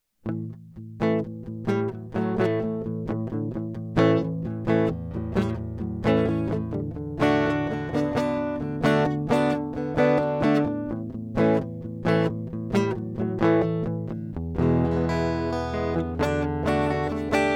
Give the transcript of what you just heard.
(no speech)